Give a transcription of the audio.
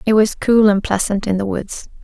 It was cool and pleasant in the woods.